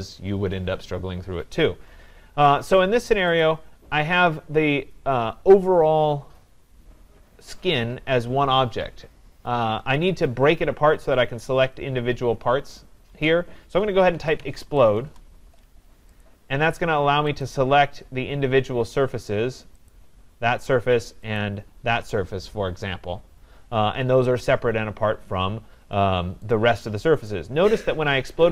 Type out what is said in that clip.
you would end up struggling through it too. So in this scenario, I have the overall skin as one object. I need to break it apart so that I can select individual parts here. So I'm going to go ahead and type explode. And that's going to allow me to select the individual surfaces, that surface and that surface, for example. And those are separate and apart from the rest of the surfaces. Notice that when I explode